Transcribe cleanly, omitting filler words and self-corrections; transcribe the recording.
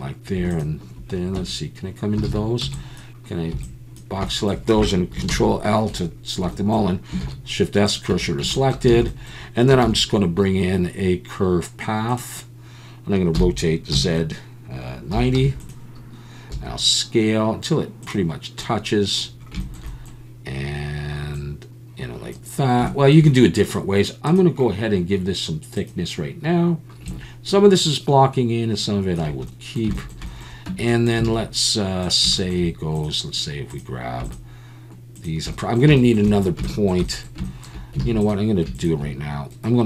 like there and there. Let's see, can I come into those? Can I box select those and Control L to select them all, and Shift S, cursor is selected. And then I'm just going to bring in a curve path, and I'm going to rotate the Z 90. I'll scale until it pretty much touches, and you know, like that. Well, you can do it different ways. I'm going to go ahead and give this some thickness right now. Some of this is blocking in, and some of it I would keep. And then let's say it goes, let's say if we grab these, I'm going to need another point. You know what, I'm going to do it right now. I'm going